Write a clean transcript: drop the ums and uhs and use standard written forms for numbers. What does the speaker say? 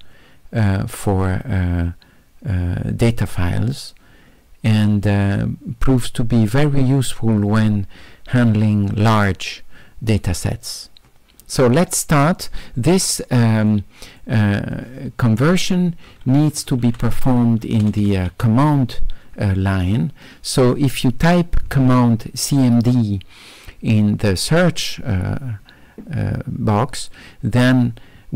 for data files, and proves to be very useful when handling large data sets. So let's start. This conversion needs to be performed in the command line. So if you type command cmd in the search box, then